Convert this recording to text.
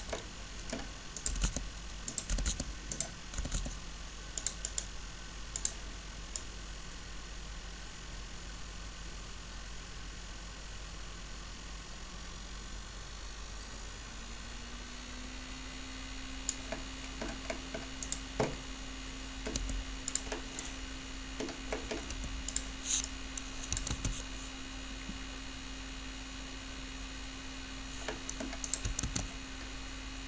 (no speech)